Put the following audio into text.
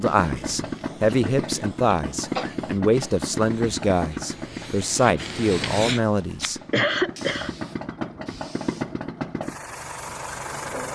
eyes, heavy hips and thighs, and waist of slender skies, their sight filled all melodies.